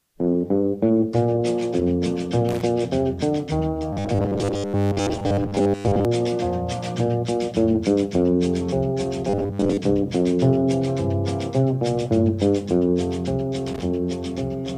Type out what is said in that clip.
(no speech)